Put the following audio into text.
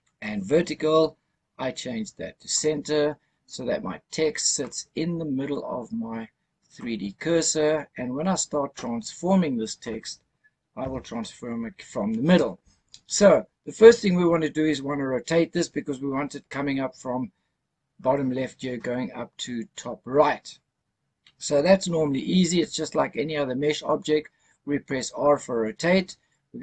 And vertical, I change that to center so that my text sits in the middle of my 3D cursor, and when I start transforming this text, I will transform it from the middle. So the first thing we want to do is rotate this because we want it coming up from bottom left here going up to top right. So that's normally easy. It's just like any other mesh object. We press R for rotate.